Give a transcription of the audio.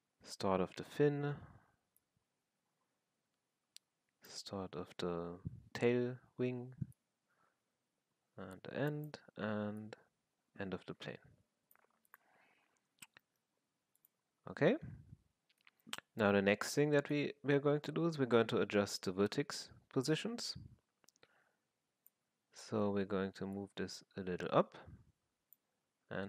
start of the fin, start of the tail wing, and the end of the plane. Okay. Now the next thing that we're going to do is we're going to adjust the vertex positions. So we're going to move this a little up and